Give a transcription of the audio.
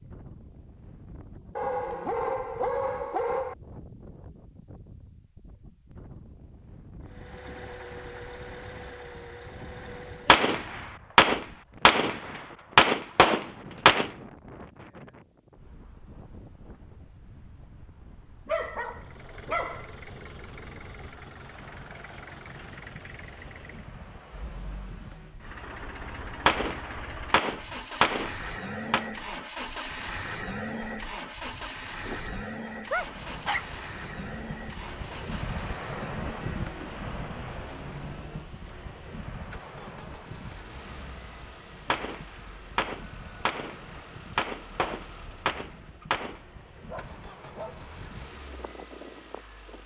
(no speech)